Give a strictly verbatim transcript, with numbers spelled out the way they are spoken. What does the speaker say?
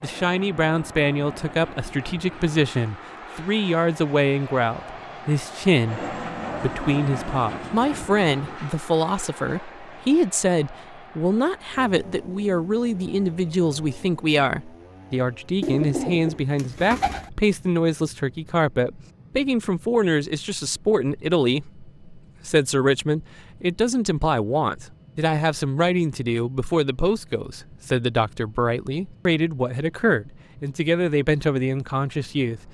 The shiny brown spaniel took up a strategic position three yards away and growled, his chin between his paws. My friend, the philosopher, he had said, "We'll not have it that we are really the individuals we think we are." The archdeacon, his hands behind his back, paced the noiseless turkey carpet. "Begging from foreigners is just a sport in Italy," said Sir Richmond. "It doesn't imply want." "Did I have some writing to do before the post goes?" said the doctor brightly, rated what had occurred, and together they bent over the unconscious youth.